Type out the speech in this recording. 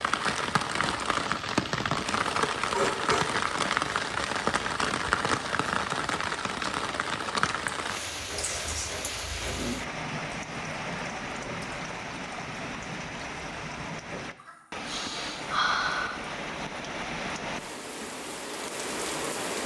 (no speech)